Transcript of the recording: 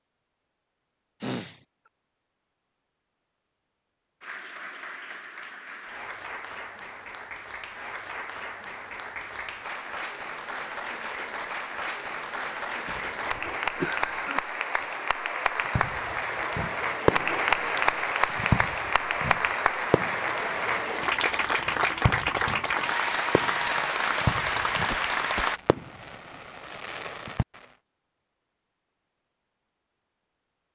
(no speech)